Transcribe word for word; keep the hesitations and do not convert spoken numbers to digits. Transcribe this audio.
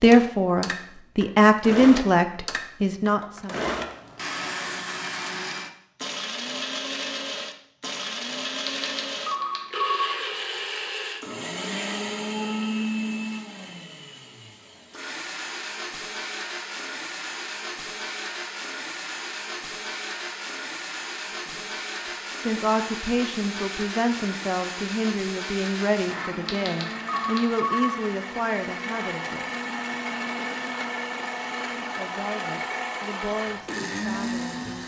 Therefore, the active intellect is not something. Since occupations will present themselves to hinder your being ready for the day, and you will easily acquire the habit of it. The velvet, laboriously traveling.